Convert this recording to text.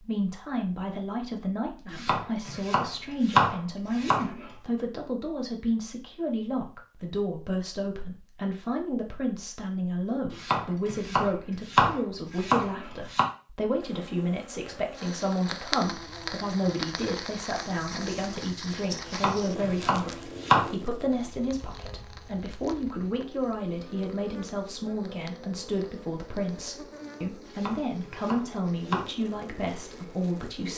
Meantime, by the light of the night lamp, I saw the stranger enter my room, though the double doors had been securely locked. The door burst open, and finding the Prince standing alone, the wizard broke into peals of wicked laughter. They waited a few minutes, expecting someone to come, but as nobody did, they sat down and began to eat and drink, for they were very hungry. He put the nest in his pocket, and before you could wink your eyelid he had made himself small again and stood before the Prince. And then come and tell me which you like best of all that you